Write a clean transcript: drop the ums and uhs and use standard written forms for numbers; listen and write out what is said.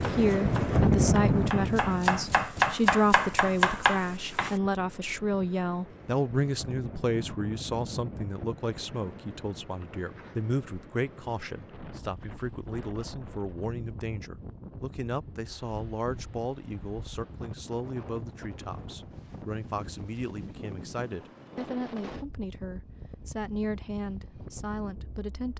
Here, at the sight which met her eyes, she dropped the tray with a crash, and let off a shrill yell. "That will bring us near the place where you saw something that looked like smoke," he told Spotted Deer. They moved with great caution, stopping frequently to listen for a warning of danger. Looking up, they saw a large bald eagle circling slowly above the treetops. Running Fox immediately became excited. Evidently accompanied her, sat near at hand, silent but attentive.